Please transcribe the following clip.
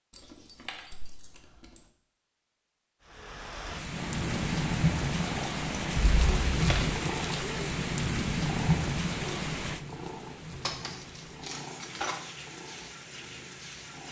(no speech)